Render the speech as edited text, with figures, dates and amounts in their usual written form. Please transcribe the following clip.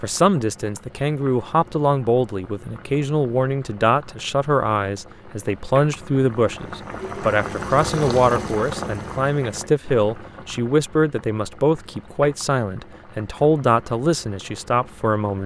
For some distance, the kangaroo hopped along boldly with an occasional warning to Dot to shut her eyes as they plunged through the bushes. But after crossing a watercourse and climbing a stiff hill, she whispered that they must both keep quite silent and told Dot to listen as she stopped for a moment.